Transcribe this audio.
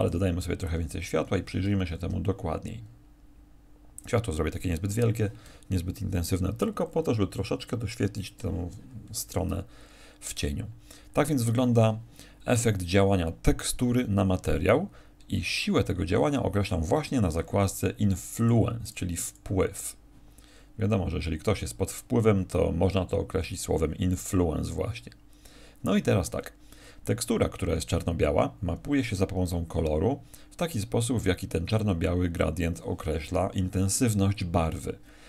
Ale dodajmy sobie trochę więcej światła i przyjrzyjmy się temu dokładniej. Światło zrobię takie niezbyt wielkie, niezbyt intensywne, tylko po to, żeby troszeczkę doświetlić tę stronę w cieniu. Tak więc wygląda efekt działania tekstury na materiał i siłę tego działania określam właśnie na zakładce Influence, czyli wpływ. Wiadomo, że jeżeli ktoś jest pod wpływem, to można to określić słowem influence właśnie. No i teraz tak. Tekstura, która jest czarno-biała, mapuje się za pomocą koloru w taki sposób, w jaki ten czarno-biały gradient określa intensywność barwy.